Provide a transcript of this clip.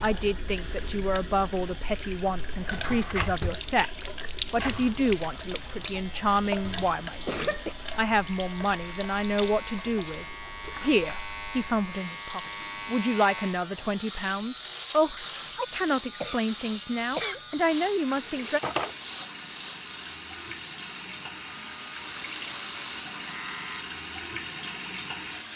I did think that you were above all the petty wants and caprices of your sex, but if you do want to look pretty and charming, why, my dear, I have more money than I know what to do with. Here, he fumbled in his pocket. Would you like another £20? Oh, I cannot explain things now, and I know you must think